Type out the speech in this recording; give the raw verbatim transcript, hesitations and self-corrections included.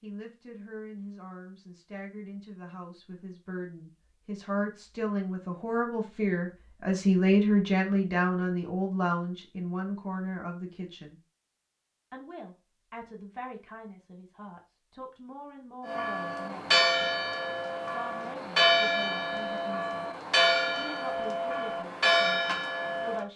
He lifted her in his arms and staggered into the house with his burden, his heart stilling with a horrible fear as he laid her gently down on the old lounge in one corner of the kitchen. And Will, out of the very kindness of his heart, talked more and more follow the next. God made her with her love and her innocence, doing what was good with her, although